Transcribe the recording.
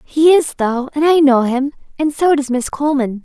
He is, though, and I know him, and so does Miss Coleman.